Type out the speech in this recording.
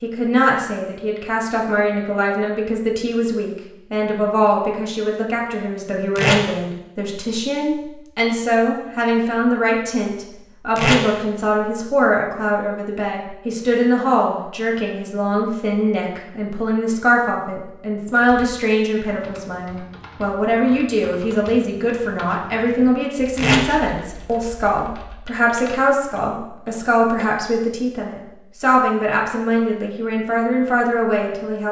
He could not say that he had cast off Marya Nikolaevna because the tea was weak, and above all because she would look after him as though he were an invalid. There's Titian. And so, having found the right tint, up he looked and saw to his horror a cloud over the bed. He stood in the hall, jerking his long, thin neck and pulling the scarf off it, and smiled a strange and pitiful smile. Well, whatever you do, if he's a lazy good-for-naught, everything will be at 6s and 7s. Whole skull. Perhaps a cow's skull. A skull perhaps with the teeth in it. Sobbing but absent-mindedly, he ran farther and farther away till he held